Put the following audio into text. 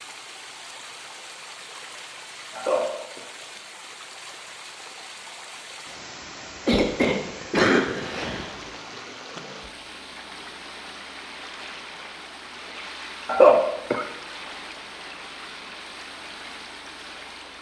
(no speech)